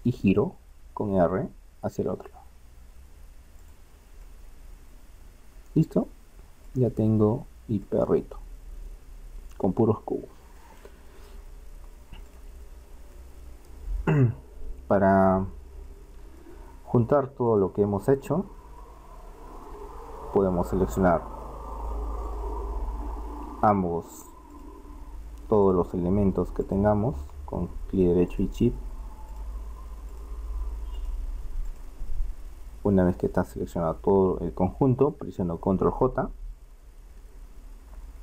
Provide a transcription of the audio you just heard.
y giro con R hacia el otro lado. Listo, ya tengo mi perrito con puros cubos. Para juntar todo lo que hemos hecho, podemos seleccionar todos los elementos que tengamos con clic derecho y Shift. Una vez que está seleccionado todo el conjunto, presiono Ctrl J